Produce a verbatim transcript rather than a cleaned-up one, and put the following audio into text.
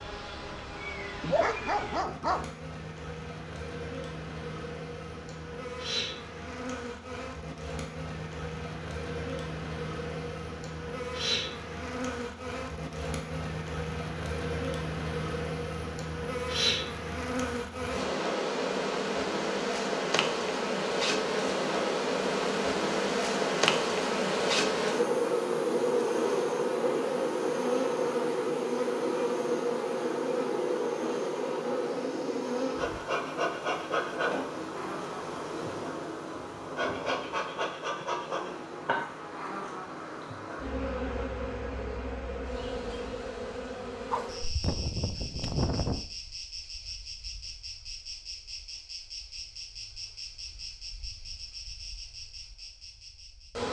(no speech)